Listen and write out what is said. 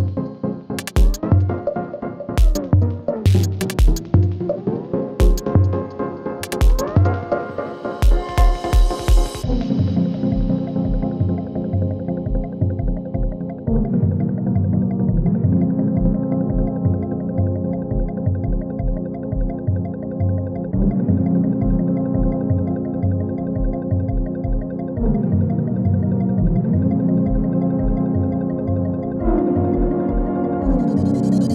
(no speech)